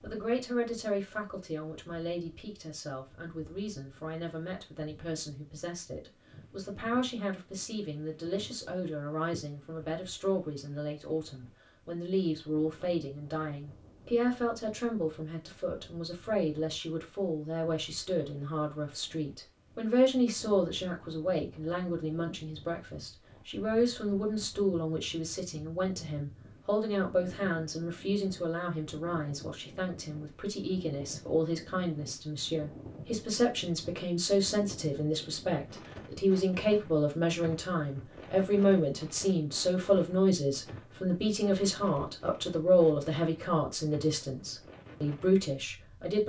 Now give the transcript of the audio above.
But the great hereditary faculty on which my lady piqued herself, and with reason, for I never met with any person who possessed it, was the power she had of perceiving the delicious odour arising from a bed of strawberries in the late autumn, when the leaves were all fading and dying. Pierre felt her tremble from head to foot, and was afraid lest she would fall there where she stood in the hard rough street. When Virginie saw that Jacques was awake and languidly munching his breakfast, she rose from the wooden stool on which she was sitting and went to him, holding out both hands and refusing to allow him to rise, while she thanked him with pretty eagerness for all his kindness to Monsieur. His perceptions became so sensitive in this respect that he was incapable of measuring time. Every moment had seemed so full of noises, from the beating of his heart up to the roll of the heavy carts in the distance. Brutish, I did